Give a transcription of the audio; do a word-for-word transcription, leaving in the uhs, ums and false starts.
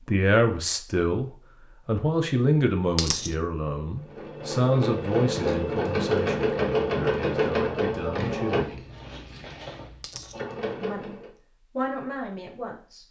The air was still, and while she lingered a moment here alone, sounds of voices in conversation came to her ears directly down the chimney. Mummy, why not marry me at once?